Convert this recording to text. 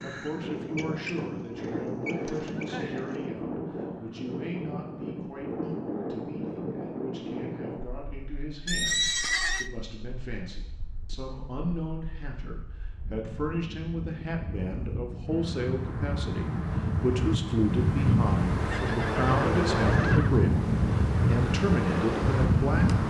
Of course, if you are sure that you have more personal security out, which you may not be quite equal to meeting, and which can have got into his hands, it must have been fancy. Some unknown hatter had furnished him with a hatband of wholesale capacity, which was fluted behind from the crown of his hat to the brim, and terminated in a black